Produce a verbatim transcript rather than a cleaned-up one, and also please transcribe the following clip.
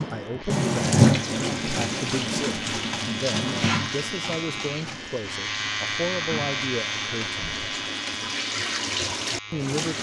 I opened the bag at the big zip, and then, just as I was going to close it, a horrible idea occurred to me. In Liverpool